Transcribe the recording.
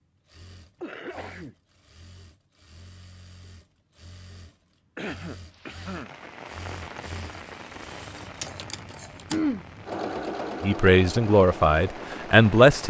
He praised and glorified and blessed